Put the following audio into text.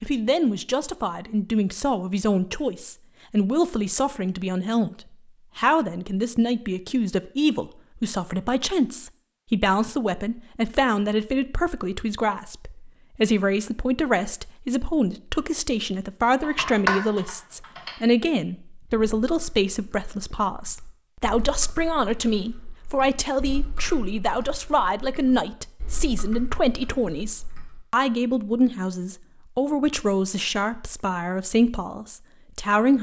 if he then was justified in doing so of his own choice, and wilfully suffering to be unhelmed, how then can this knight be accused of evil who suffered it by chance? He balanced the weapon, and found that it fitted perfectly to his grasp. As he raised the point to rest, his opponent took his station at the farther extremity of the lists, and again there was a little space of breathless pause. "Thou dost bring honour to me, for I tell thee truly thou dost ride like a knight seasoned in 20 tourneys." High gabled wooden houses, over which rose the sharp spire of St. Paul's, towering